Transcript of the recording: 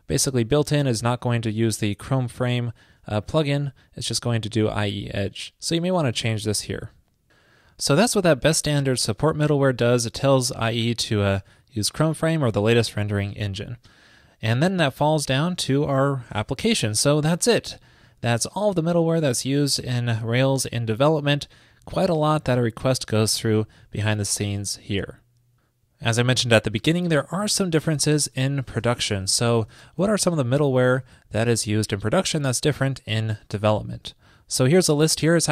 Basically, built-in is not going to use the Chrome Frame plugin. It's just going to do IE Edge. So you may want to change this here. So that's what that best standard support middleware does. It tells IE to use Chrome Frame or the latest rendering engine. And then that falls down to our application. So that's it. That's all of the middleware that's used in Rails in development. Quite a lot that a request goes through behind the scenes here. As I mentioned at the beginning, there are some differences in production. So what are some of the middleware that is used in production that's different in development? So here's a list here.